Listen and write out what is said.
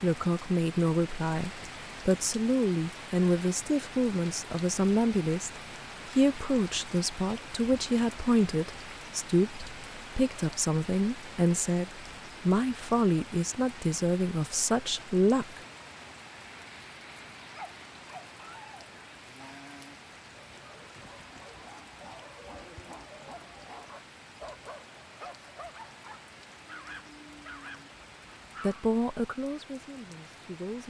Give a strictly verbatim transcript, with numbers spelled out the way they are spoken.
Lecoq made no reply, but slowly and with the stiff movements of a somnambulist, he approached the spot to which he had pointed, stooped, picked up something, and said, "My folly is not deserving of such luck." That bore a close resemblance to those